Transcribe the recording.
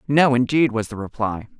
No, indeed, was the reply.